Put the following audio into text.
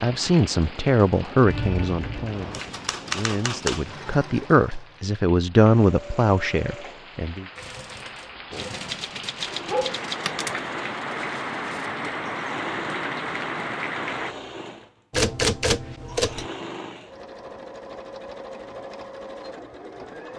I've seen some terrible hurricanes on planes, winds that would cut the earth as if it was done with a plowshare, and